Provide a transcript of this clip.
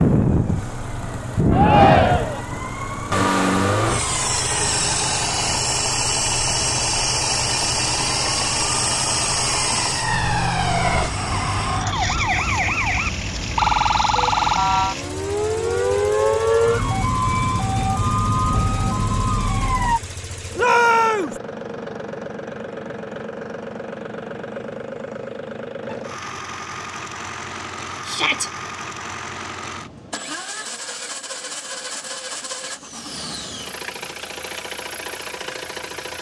Shit!